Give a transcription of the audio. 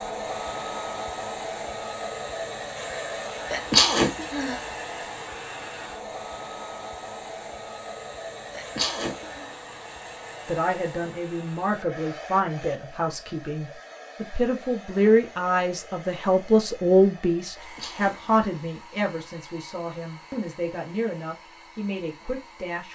That I had done a remarkably fine bit of housekeeping. The pitiful bleary eyes of the helpless old beast had haunted me ever since we saw him. As soon as they got near enough he made a quick dash